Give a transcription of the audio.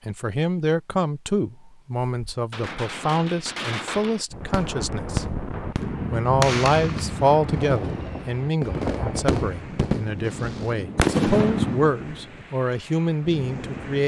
And for him there come, too, moments of the profoundest and fullest consciousness, when all lives fall together and mingle and separate in a different way. Suppose words, or a human being to create